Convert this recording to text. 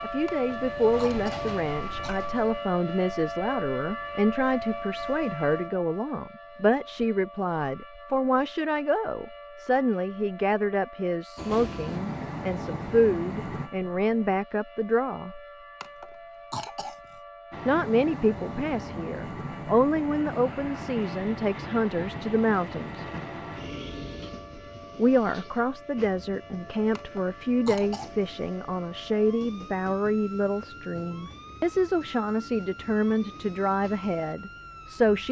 A few days before we left the ranch, I telephoned Mrs. Louderer and tried to persuade her to go along, but she replied, "For why should I go?" Suddenly he gathered up his smoking and some food and ran back up the draw. Not many people pass here, only when the open season takes hunters to the mountains. We are across the desert and camped for a few days fishing on a shady, bowery little stream. Mrs. O'Shaughnessy determined to drive ahead, so she